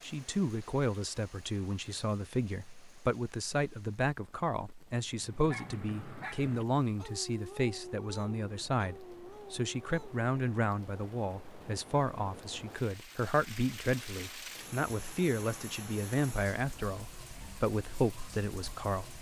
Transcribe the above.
She too recoiled a step or two when she saw the figure, but with the sight of the back of Carl, as she supposed it to be, came the longing to see the face that was on the other side. So she crept round and round by the wall, as far off as she could. Her heart beat dreadfully, not with fear lest it should be a vampire after all, but with hope that it was Carl.